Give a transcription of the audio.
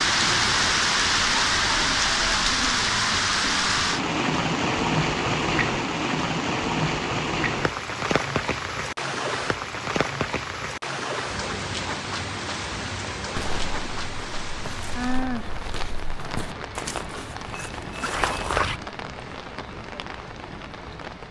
(no speech)